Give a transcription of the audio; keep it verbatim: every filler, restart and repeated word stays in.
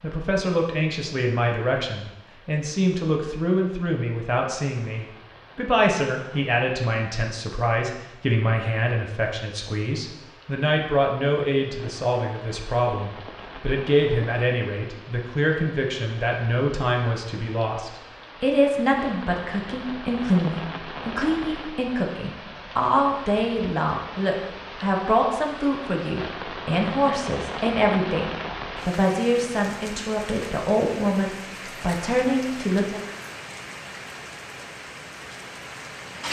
The professor looked anxiously in my direction, and seemed to look through and through me without seeing me. "Good-bye, sir," he added to my intense surprise, giving my hand an affectionate squeeze. The night brought no aid to the solving of this problem, but it gave him, at any rate, the clear conviction that no time was to be lost. "It is nothing but cooking and cleaning, and cleaning and cooking, all day long. Look, I have brought some food for you, and horses, and everything." The vizier's son interrupted the old woman by turning to look at